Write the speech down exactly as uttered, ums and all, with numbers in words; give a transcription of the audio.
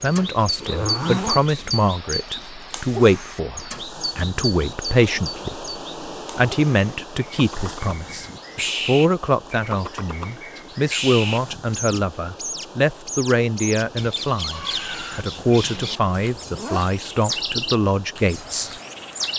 Clement Austin had promised Margaret to wait for her, and to wait patiently, and he meant to keep his promise. Four o'clock that afternoon, Miss Wilmot and her lover left the Reindeer in a fly. At a quarter to five the fly stopped at the lodge gates.